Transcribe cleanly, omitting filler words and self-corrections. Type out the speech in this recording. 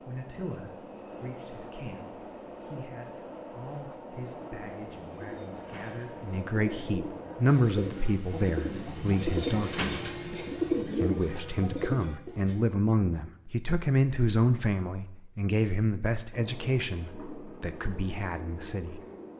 When Attila reached his camp, he had all his baggage and wagons gathered in a great heap. Numbers of the people there believed his doctrines and wished him to come and live among them. He took him into his own family and gave him the best education that could be had in the city.